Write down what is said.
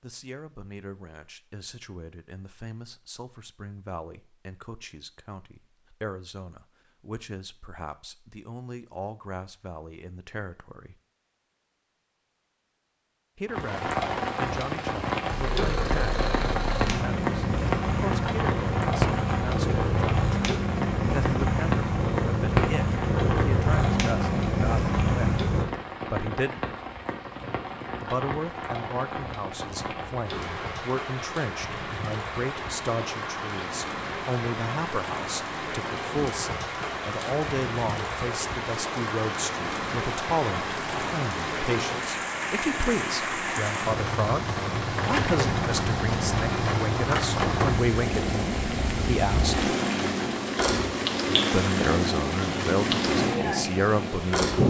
The Sierra Bonita ranch is situated in the famous Sulphur Spring valley in Cochise County, Arizona, which is, perhaps, the only all grass valley in the territory. Peter Rabbit and Johnny Chuck were playing tag in the meadows. Of course Peter thought someone had asked Johnny Chuck that he would never have been it if he had tried his best to get out of the way. But he didn't. Butterworth and Barton houses flank were entrenched behind great stodgy trees. Only the Happer house took the full scene and all day long faced the dusty road street with a tolerant, kindly patience. "If you please, Grandfather Frog, why doesn't Mr. Greensnake wink at us when we wink at him?" he asked. You've been in Arizona and failed to visit the Sierra Bonita